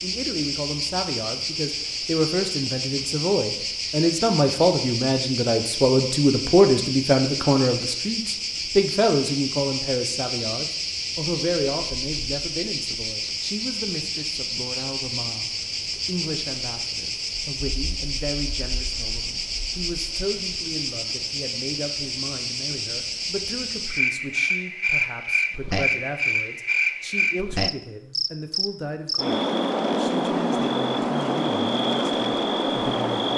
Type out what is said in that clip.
In Italy, we call them Savoyards because they were first invented in Savoy. And it's not my fault if you imagined that I'd swallowed 2 of the porters to be found at the corner of the street. Big fellows whom you call in Paris Savoyards, although very often they've never been in Savoy. She was the mistress of Lord Albemarle, English ambassador, a witty and very generous nobleman. He was so deeply in love that he had made up his mind to marry her, but through a caprice which she, perhaps, regretted afterwards, she ill-treated him, and the fool died of grief. She translated